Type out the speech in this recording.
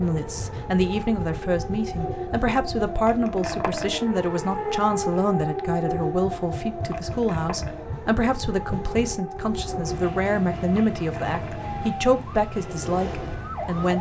Hamlets and the evening of their first meeting, and perhaps with a pardonable superstition that it was not chance alone that had guided her wilful feet to the schoolhouse, and perhaps with a complacent consciousness of the rare magnanimity of the act, he choked back his dislike and went